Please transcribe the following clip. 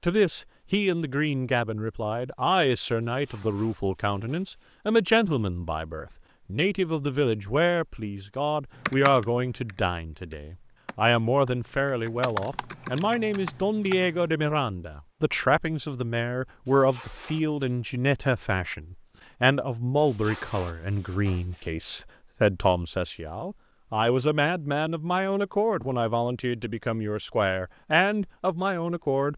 To this he in the green gaban replied, "I, Sir Knight of the Rueful Countenance, am a gentleman by birth, native of the village where, please God, we are going to dine today. I am more than fairly well off, and my name is Don Diego de Miranda." The trappings of the mare were of the field and Gineta fashion, and of mulberry color and green case. Said Tom Cecial, "I was a madman of my own accord when I volunteered to become your squire, and, of my own accord,